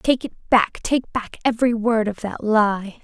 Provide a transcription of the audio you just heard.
Take it back. Take back every word of that lie.